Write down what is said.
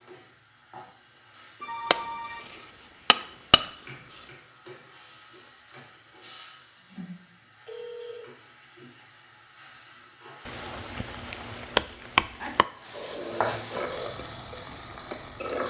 (no speech)